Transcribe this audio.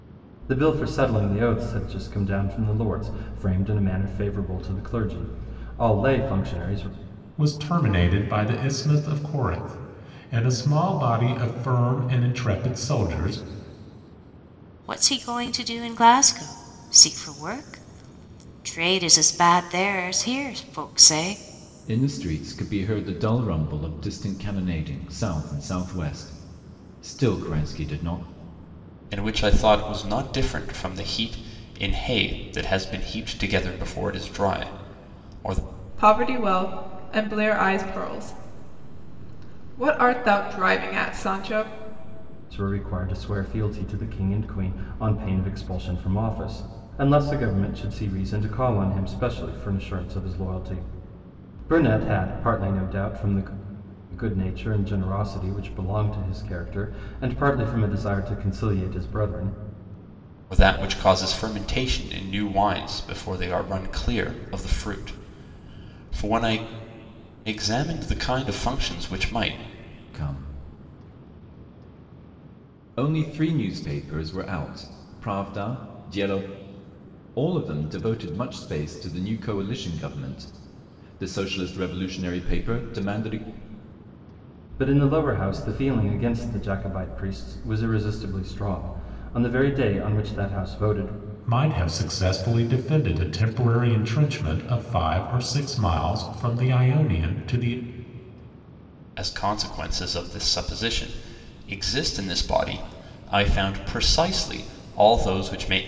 The bill for settling the oaths had just come down from the Lords, framed in a manner favourable to the clergy. All lay functionaries was terminated by the Isthmus of Corinth, and a small body of firm and intrepid soldiers. What's he going to do in Glasgow? Seek for work? Trade is as bad there as here, folks say. In the streets could be heard the dull rumble of distant cannonading, south and southwest. Still Kerensky did not. And which I thought was not different from the heap in hay that has been heaped together before it is dry, or the poverty wealth, and Blair eyes pearls. What art thou driving at, Sancho? Were required to swear fealty to the king and queen on pain of expulsion from office, unless the government should see reason to call on him specially for an assurance of his loyalty. Burnet had, partly no doubt from the good nature and generosity which belonged to his character, and partly from a desire to conciliate his brethren, or that which causes fermentation in new wines before they are run clear of the fruit. For when I examined the kind of functions which might come, only 3 newspapers were out, Pravda, Dielo. All of them devoted much space to the new coalition government. The Socialist Revolutionary paper demanded But in the lower house the feeling against the Jacobite priests was irresistibly strong. On the very day on which that house voted, might have successfully defended a temporary entrenchment of 5 or 6 miles from the Ionian to the... As consequences of this supposition, exist in this body, I found precisely all those which may